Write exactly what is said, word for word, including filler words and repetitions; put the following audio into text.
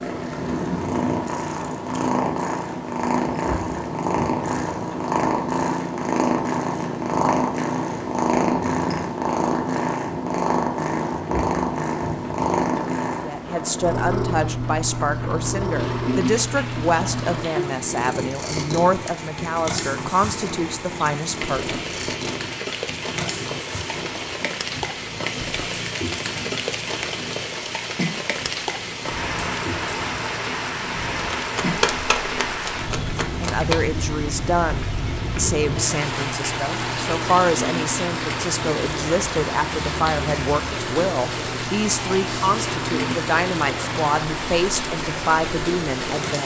Had stood untouched by spark or cinder. The district west of Van Ness Avenue and north of McAllister constitutes the finest part of it. And other injuries done, saved San Francisco, so far as any San Francisco existed after the fire had worked its will. These three constituted the dynamite squad who faced and defied the demon at Van